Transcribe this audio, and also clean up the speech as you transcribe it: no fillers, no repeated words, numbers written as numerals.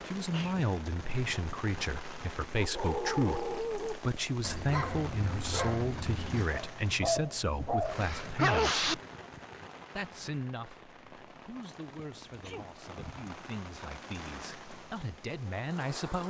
She was a mild, impatient creature, if her face spoke truth, but she was thankful in her soul to hear it, and she said so with clasped hands. That's enough. Who's the worse for the loss of a few things like these? Not a dead man, I suppose?